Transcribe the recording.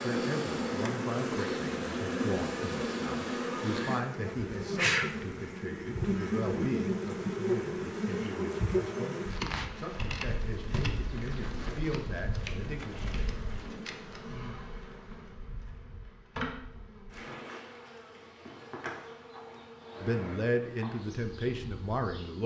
The temple run by Christine has grown enormously. We find that he has something to contribute to the well-being of the community in which he has grown, something that has made the community feel that politically been led into the temptation of marring the